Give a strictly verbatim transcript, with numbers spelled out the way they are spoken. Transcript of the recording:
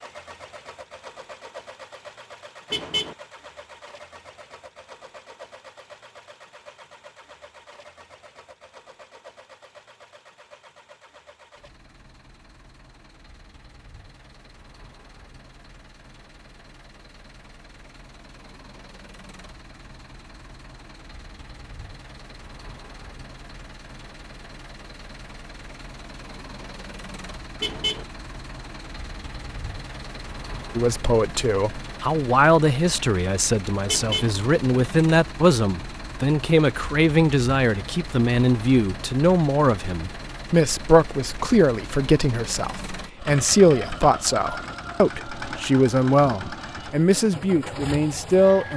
He was poet too. How wild a history, I said to myself, is written within that bosom. Then came a craving desire to keep the man in view, to know more of him. Miss Brooke was clearly forgetting herself, and Celia thought so. She was unwell, and Missus Butte remained still